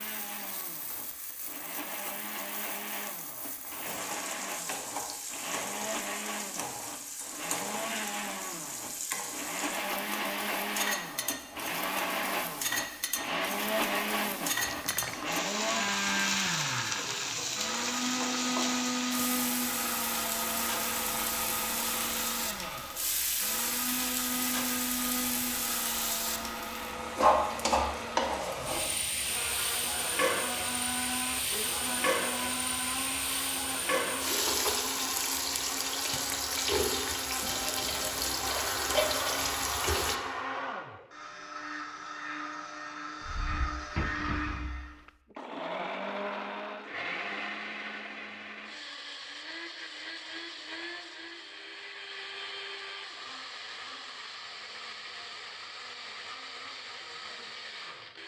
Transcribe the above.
(no speech)